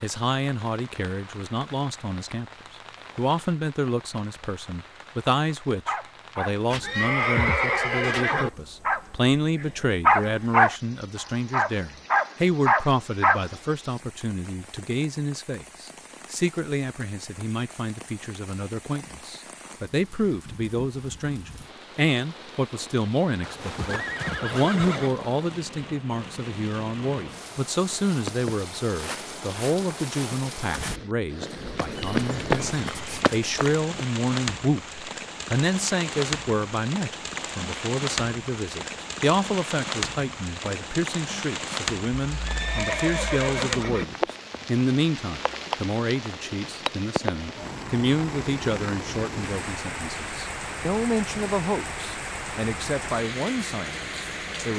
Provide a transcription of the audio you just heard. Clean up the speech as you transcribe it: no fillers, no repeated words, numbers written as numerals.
His high and haughty carriage was not lost on his captors, who often bent their looks on his person with eyes which, while they lost none of their inflexibility of purpose, plainly betrayed their admiration of the stranger's daring. Heyward profited by the first opportunity to gaze in his face, secretly apprehensive he might find the features of another acquaintance, but they proved to be those of a stranger, and, what was still more inexplicable, of one who bore all the distinctive marks of a Huron warrior. But so soon as they were observed, the whole of the juvenile pack raised, by common consent, a shrill and warning whoop, and then sank as it were by magic from before the sight of the visitors. The awful effect was heightened by the piercing shrieks of the women and the fierce yells of the warriors. In the meantime, the more aged chiefs in the Senate communed with each other in short and broken sentences. No mention of a hoax, and except by one scientist,